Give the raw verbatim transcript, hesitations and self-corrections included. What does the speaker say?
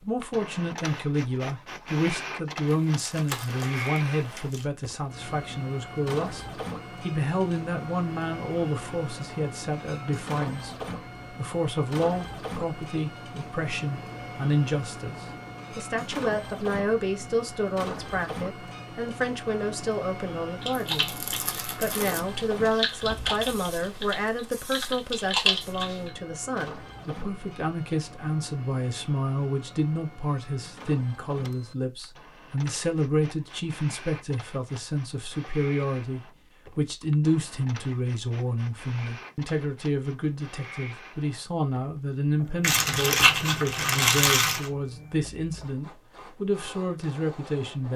More fortunate than Caligula, who wished that the Roman Senate had only one head for the better satisfaction of his cruel lust, he beheld in that one man all the forces he had set at defiance, the force of law, property, oppression, and injustice. The statuette of Niobe still stood on its bracket, and the French window still opened on the garden. But now, to the relics left by the mother, were added the personal possessions belonging to the son. The perfect anarchist answered by a smile which did not part his thin, colourless lips, and the celebrated chief inspector felt a sense of superiority, which induced him to raise a warning finger. The integrity of a good detective, but he saw now that an impenetrable interest reserved towards this incident would have served his reputation better.